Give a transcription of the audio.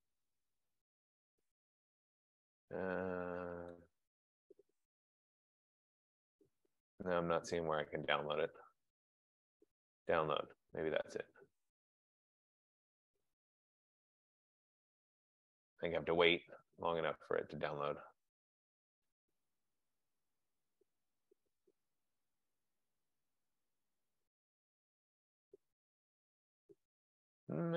No, I'm not seeing where I can download it. Download, maybe that's it. I think I have to wait long enough for it to download.